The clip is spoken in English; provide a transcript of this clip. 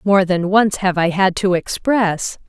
More than once have I had to express